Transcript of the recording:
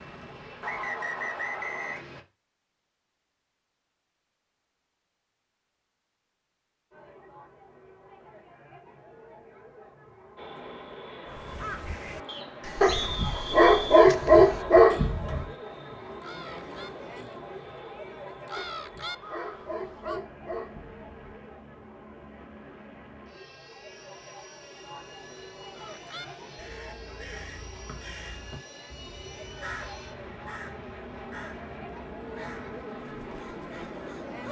(no speech)